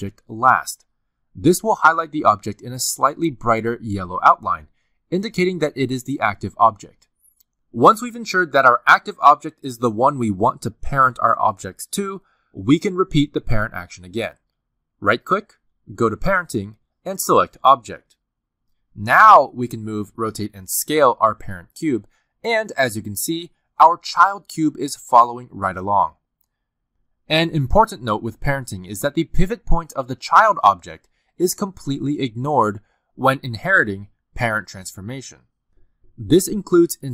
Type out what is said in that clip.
object last. This will highlight the object in a slightly brighter yellow outline, indicating that it is the active object. Once we've ensured that our active object is the one we want to parent our objects to, we can repeat the parent action again. Right-click, go to Parenting, and select Object. Now we can move, rotate, and scale our parent cube, and as you can see, our child cube is following right along. An important note with parenting is that the pivot point of the child object is completely ignored when inheriting parent transformation. This includes